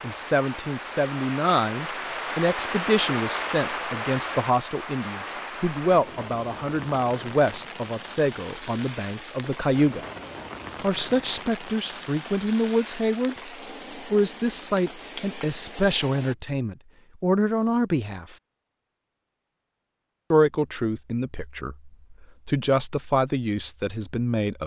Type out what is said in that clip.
In 1779, an expedition was sent against the hostile Indians, who dwelt about 100 miles west of Otsego on the banks of the Cayuga. Are such specters frequent in the woods, Hayward? Or is this sight an especial entertainment ordered on our behalf? Historical truth in the picture, to justify the use that has been made of